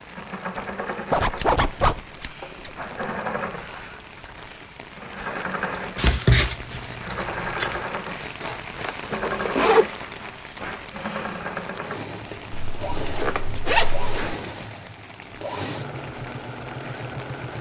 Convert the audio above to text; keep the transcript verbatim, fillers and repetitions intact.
(no speech)